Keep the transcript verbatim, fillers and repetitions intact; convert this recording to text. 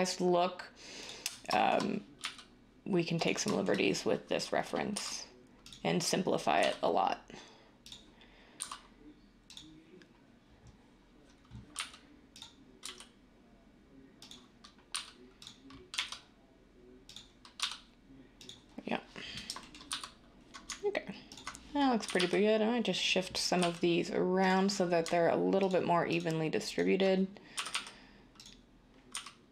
Nice look. Um, we can take some liberties with this reference and simplify it a lot. Yeah. Okay. That looks pretty good. I might just shift some of these around so that they're a little bit more evenly distributed.